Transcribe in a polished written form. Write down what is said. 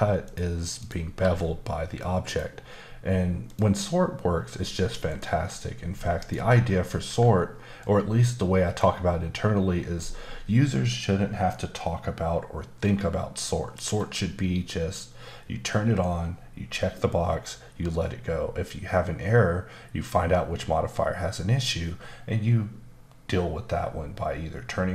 cut is being beveled by the object. And when sort works, it's just fantastic. In fact, the idea for sort, or at least the way I talk about it internally, is users shouldn't have to talk about or think about sort. Sort should be just, you turn it on, you check the box, you let it go. If you have an error, you find out which modifier has an issue, and you deal with that one by either turning